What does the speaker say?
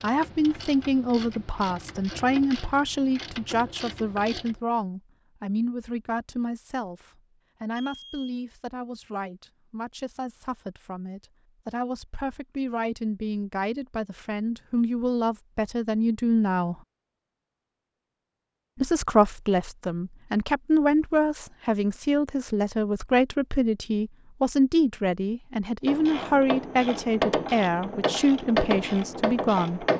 I have been thinking over the past and trying impartially to judge of the right and wrong, I mean with regard to myself, and I must believe that I was right, much as I suffered from it, that I was perfectly right in being guided by the friend whom you will love better than you do now." Mrs. Croft left them, and Captain Wentworth, having sealed his letter with great rapidity, was indeed ready, and had even a hurried, agitated air which shewed impatience to be gone.